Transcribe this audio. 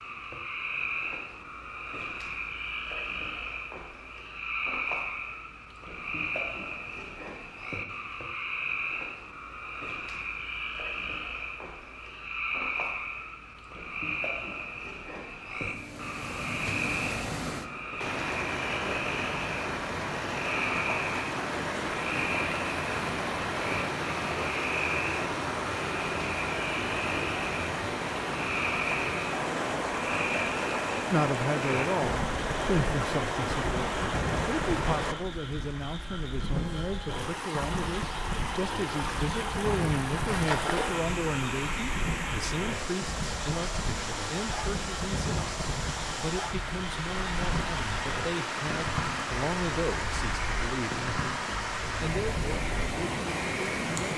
Not have had at all for self-discipline. Could it be possible that his announcement of his own marriage had flicked around to this, just as his visit to her when he met her may have flicked around to her engagement? The same priests and archbishops and churches insist, but it becomes more and more evident that they had long ago ceased to believe in it, and therefore